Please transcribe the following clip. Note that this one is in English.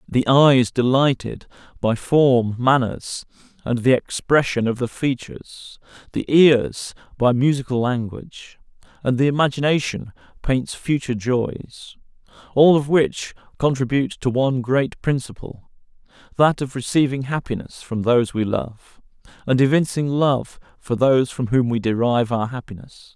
the eyes delighted by form, manners, and the expression of the features, the ears by musical language, and the imagination paints future joys, all of which contribute to one great principle, that of receiving happiness from those we love, and evincing love for those from whom we derive our happiness.